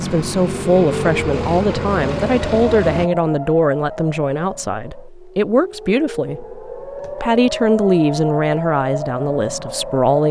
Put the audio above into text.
It's been so full of freshmen all the time that I told her to hang it on the door and let them join outside. It works beautifully. Patty turned the leaves and ran her eyes down the list of sprawling